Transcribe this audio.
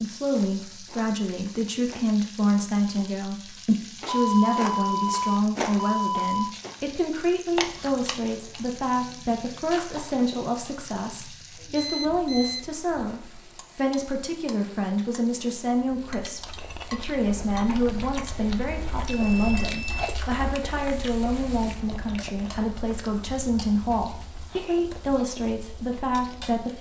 Slowly, gradually, the truth came to Florence Nightingale. She was never going to be strong or well again. It concretely illustrates the fact that the first essential of success is the willingness to serve. Fanny's particular friend was a Mr. Samuel Crisp, a curious man who had once been very popular in London, but had retired to a lonely life in the country at a place called Chessington Hall. He illustrates the fact that the